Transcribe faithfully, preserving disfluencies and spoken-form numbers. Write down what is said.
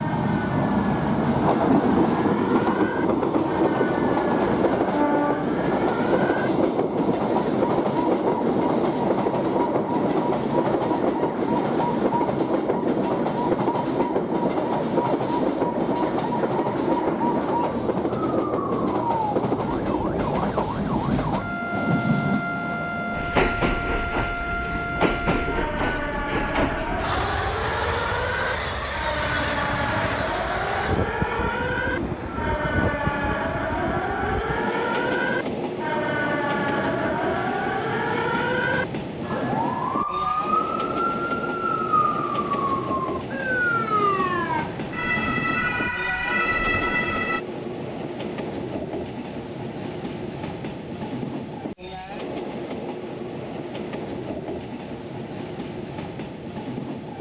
(no speech)